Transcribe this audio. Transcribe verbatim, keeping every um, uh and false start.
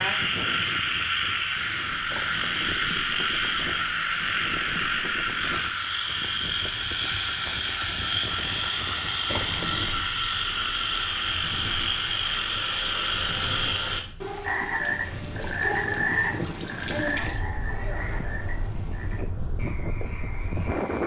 (no speech)